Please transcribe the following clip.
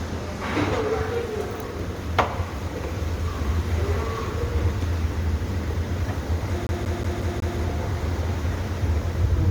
(no speech)